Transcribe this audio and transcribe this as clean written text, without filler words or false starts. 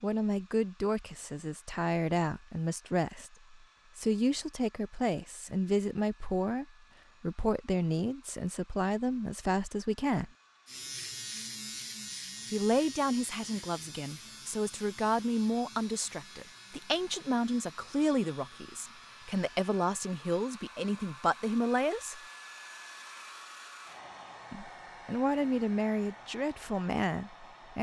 One of my good Dorcases is tired out and must rest, so you shall take her place and visit my poor, report their needs, and supply them as fast as we can." He laid down his hat and gloves again, so as to regard me more undistracted. The ancient mountains are clearly the Rockies. Can the everlasting hills be anything but the Himalayas? And wanted me to marry a dreadful man,